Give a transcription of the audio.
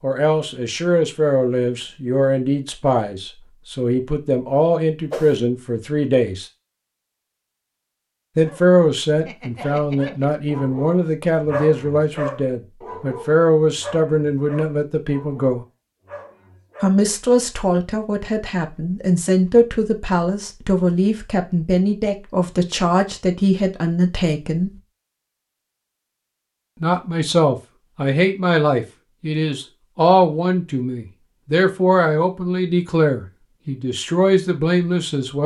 or else, as sure as Pharaoh lives, you are indeed spies." So he put them all into prison for 3 days. Then Pharaoh sent and found that not even one of the cattle of the Israelites was dead. But Pharaoh was stubborn and would not let the people go. Her mistress told her what had happened and sent her to the palace to relieve Captain Benedek of the charge that he had undertaken. "Not myself. I hate my life. It is all one to me. Therefore I openly declare, he destroys the blameless as well